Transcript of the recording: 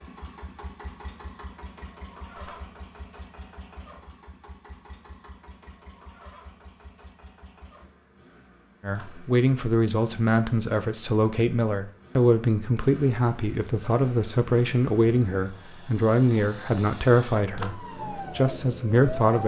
Waiting for the results of Manton's efforts to locate Miller. I would have been completely happy if the thought of the separation awaiting her and drawing near had not terrified her, just as the mere thought of